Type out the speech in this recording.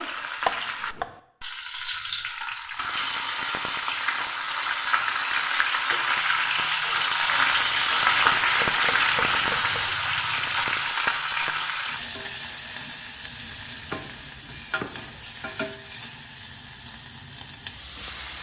(no speech)